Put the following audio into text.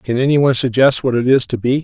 Can anyone suggest what it is to be?